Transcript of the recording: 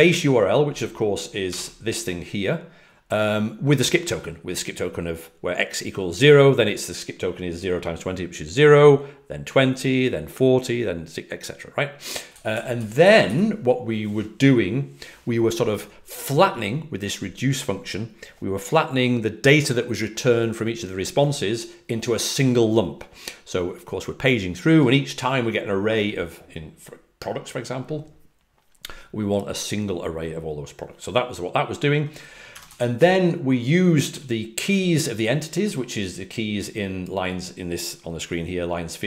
base URL, which of course is this thing here, with the skip token, of where x equals 0, then it's the skip token is 0 times 20, which is 0, then 20, then 40, then etc. Right? And then what we were doing, we were sort of flattening with this reduce function. We were flattening the data that was returned from each of the responses into a single lump. So of course we're paging through, and each time we get an array of products, for example, we want a single array of all those products. So that was what that was doing. And then we used the keys of the entities, which is the keys in lines on the screen here, lines